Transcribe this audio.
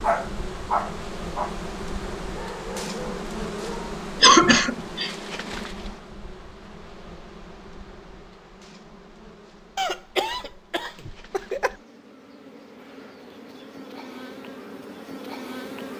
(no speech)